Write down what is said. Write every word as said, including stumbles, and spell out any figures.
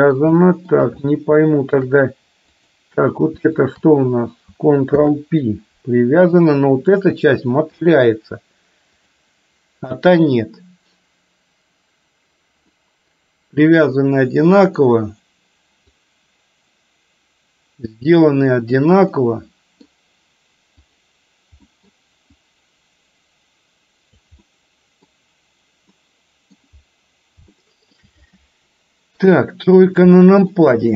Сказано так, не пойму тогда. Так, вот это что у нас? контрол-P привязано, но вот эта часть мотляется, а та нет. Привязаны одинаково, сделаны одинаково. Так, тройка на нампаде.